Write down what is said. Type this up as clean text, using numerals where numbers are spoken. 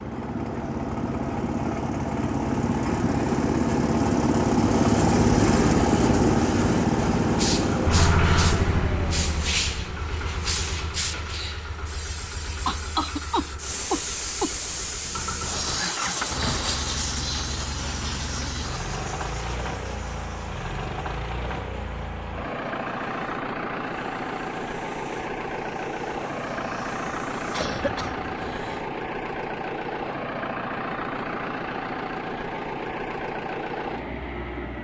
(no speech)